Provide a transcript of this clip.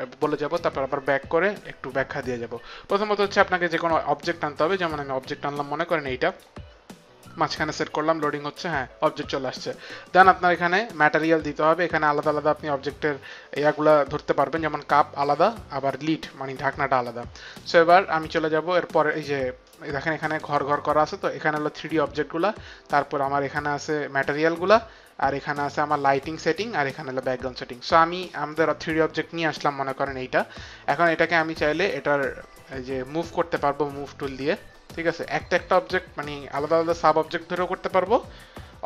বলে যাব, তারপর আবার ব্যাক করে একটু ব্যাখ্যা দিয়ে যাব। প্রথমত হচ্ছে আপনাকে যে কোনো অবজেক্ট আনতে হবে, যেমন আমি অবজেক্ট আনলাম মনে করেন এইটা, মাঝখানে সেট করলাম, লোডিং হচ্ছে, হ্যাঁ অবজেক্ট চলে আসছে। দেন আপনার এখানে ম্যাটেরিয়াল দিতে হবে, এখানে আলাদা আলাদা আপনি অবজেক্টের ইয়াগুলা ধরতে পারবেন, যেমন কাপ আলাদা, আবার লিড মানে ঢাকনাটা আলাদা। সো এবার আমি চলে যাব এরপর, এই যে দেখেন এখানে ঘর ঘর করা আছে, তো এখানে হলো 3D অবজেক্টগুলা, তারপর আমার এখানে আছে ম্যাটেরিয়ালগুলা, আর এখানে আছে আমার লাইটিং সেটিং, আর এখানে হলো ব্যাকগ্রাউন্ড সেটিং। সো আমি আমাদের 3D অবজেক্ট নিয়ে আসলাম মনে করেন এইটা। এখন এটাকে আমি চাইলে এটার এই যে মুভ করতে পারবো মুভ টুল দিয়ে, ঠিক আছে। একটা অবজেক্ট মানে আলাদা আলাদা সাব অবজেক্ট ধরেও করতে পারবো,